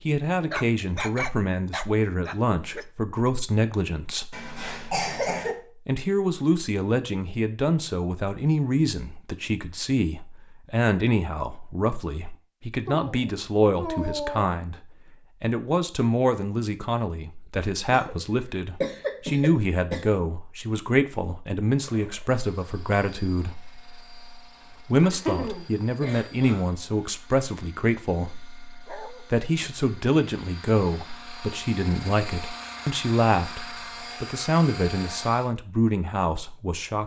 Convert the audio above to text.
He had had occasion to reprimand this waiter at lunch for gross negligence, and here was Lucy alleging he had done so without any reason that she could see, and anyhow, roughly. He could not be disloyal to his kind, and it was to more than Lizzie Connolly that his hat was lifted. She knew he had to go. She was grateful and immensely expressive of her gratitude. Wemyss thought he had never met anyone so expressively grateful. That he should so diligently go, but she didn't like it, and she laughed, but the sound of it in the silent, brooding house was shocking.